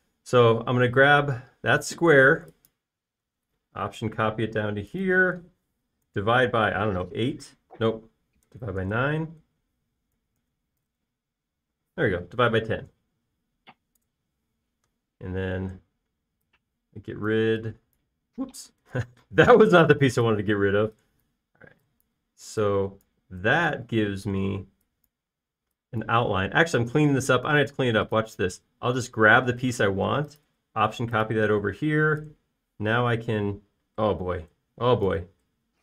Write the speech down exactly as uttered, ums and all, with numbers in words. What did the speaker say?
So I'm going to grab that square, option copy it down to here, divide by, I don't know, eight. Nope, divide by nine. There we go, divide by ten. And then get rid, whoops, that was not the piece I wanted to get rid of. All right, so that gives me an outline. Actually, I'm cleaning this up. I don't have to clean it up. Watch this. I'll just grab the piece I want, option copy that over here. Now I can, oh boy, oh boy.